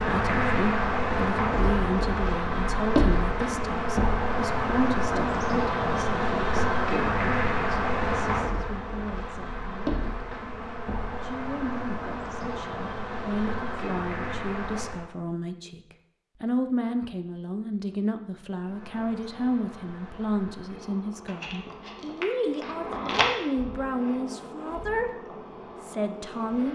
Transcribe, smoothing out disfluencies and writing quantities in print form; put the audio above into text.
Ultimately, politically engineering intelligent this task is quite as difficult as the physics of the systems with boards at She will know that possession by a little fly which you will discover on my cheek. An old man came along and, digging up the flower, carried it home with him and planted it in his garden. "We are the only brownies, Father," said Tommy.